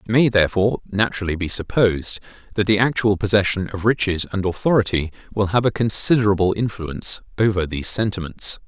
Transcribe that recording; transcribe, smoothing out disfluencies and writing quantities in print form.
It may therefore naturally be supposed that the actual possession of riches and authority will have a considerable influence over these sentiments.